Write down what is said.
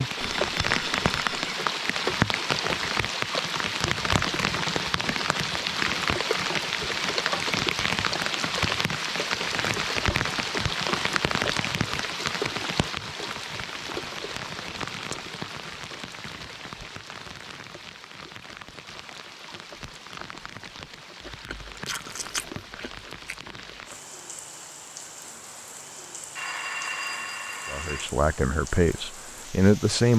Her slacken her pace, and at the same